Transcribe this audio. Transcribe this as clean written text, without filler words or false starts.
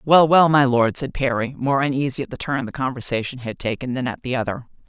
"Well, well, my lord," said Parry, more uneasy at the turn the conversation had taken than at the other.